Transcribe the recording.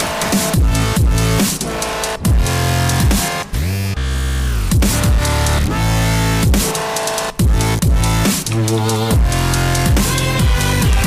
(no speech)